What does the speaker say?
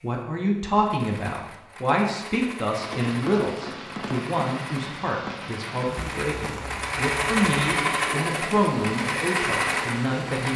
What are you talking about? Why speak thus in riddles to one whose heart is hard to break? Look for me in the throne room of Otar the night that he